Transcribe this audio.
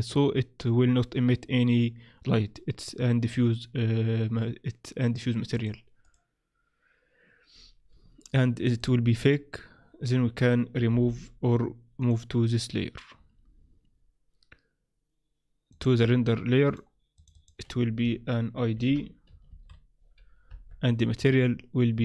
so it will not emit any light. It's an diffuse material, and it will be fake. Then we can remove or move to this layer, to the render layer. It will be an ID, and the material will be